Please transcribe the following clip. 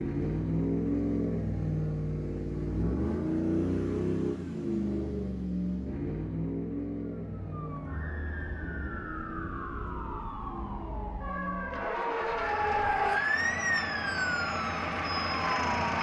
(no speech)